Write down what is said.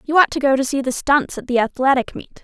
You ought to go to see the stunts at the athletic meet.